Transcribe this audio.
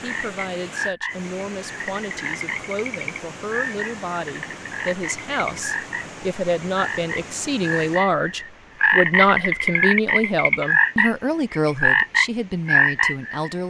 He provided such enormous quantities of clothing for her little body that his house, if it had not been exceedingly large, would not have conveniently held them. In her early girlhood, she had been married to an elderly